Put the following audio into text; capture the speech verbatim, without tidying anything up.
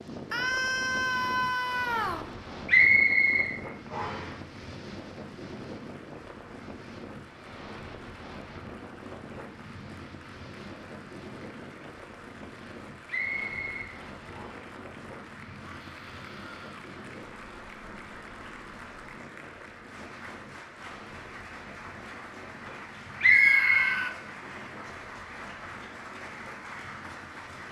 (no speech)